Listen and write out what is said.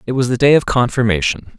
It was the day of confirmation.